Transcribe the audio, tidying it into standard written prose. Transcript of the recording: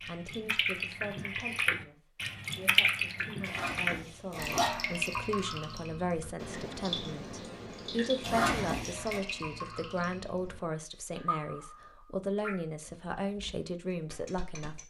and tinged with a certain pensiveness, the effect of too much early sorrow and seclusion upon a very sensitive temperament. Edith better loved the solitude of the grand old forest of St. Mary's, or the loneliness of her own shaded rooms at Luckenough,